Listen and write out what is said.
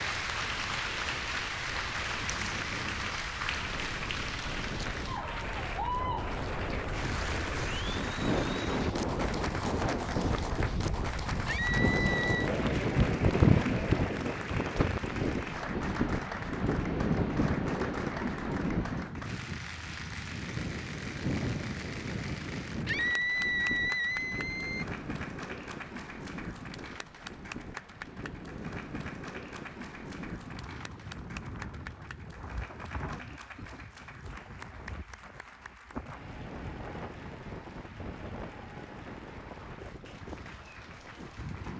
(no speech)